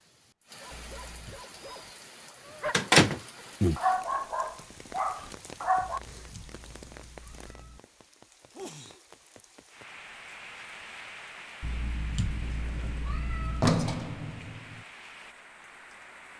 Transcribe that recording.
(no speech)